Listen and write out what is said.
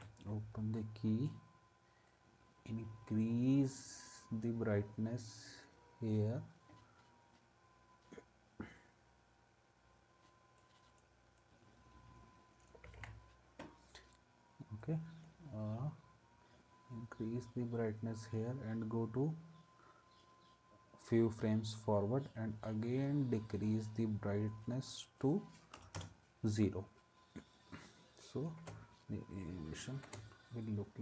open the key, increase the brightness here, okay, increase the brightness here and go to few frames forward and again decrease the brightness to 0. So the animation will look